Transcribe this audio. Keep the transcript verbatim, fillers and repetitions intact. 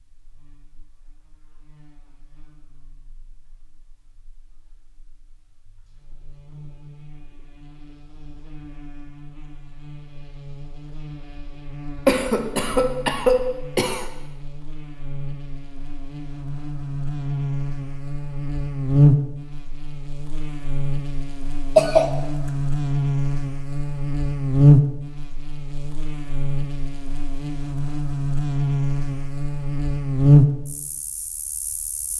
(no speech)